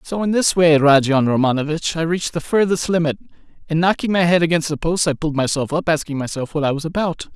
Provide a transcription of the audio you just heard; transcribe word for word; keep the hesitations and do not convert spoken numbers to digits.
So in this way, Rodion Romanovich, I reached the furthest limit. In knocking my head against the post, I pulled myself up, asking myself what I was about.